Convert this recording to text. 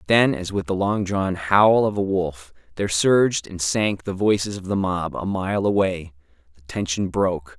Then, as with the long-drawn howl of a wolf, there surged and sank the voices of the mob a mile away. The tension broke.